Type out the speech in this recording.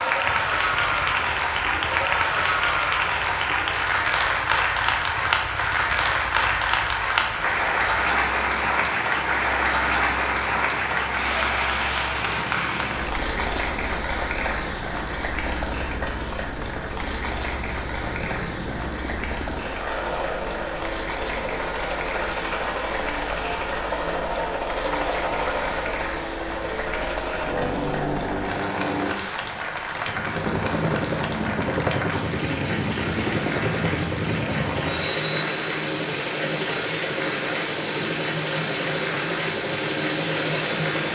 (no speech)